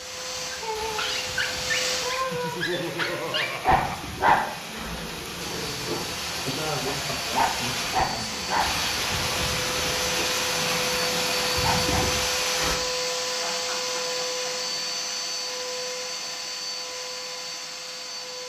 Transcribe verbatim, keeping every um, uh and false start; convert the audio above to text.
(no speech)